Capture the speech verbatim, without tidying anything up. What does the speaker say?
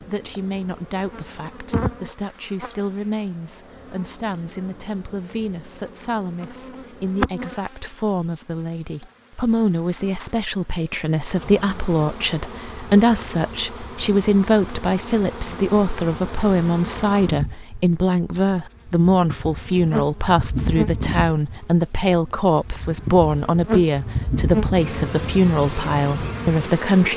That you may not doubt the fact, the statue still remains, and stands in the temple of Venus at Salamis, in the exact form of the lady. Pomona was the especial patroness of the apple orchard, and as such she was invoked by Phillips, the author of a poem on cider, in blank verse. The mournful funeral passed through the town, and the pale corpse was borne on a bier to the place of the funeral pile of the country